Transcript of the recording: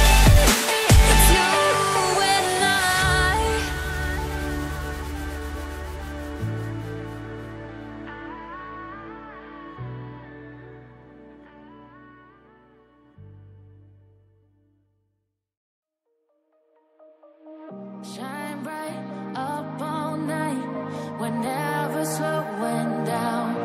Shine bright up all night, we're never slowing down.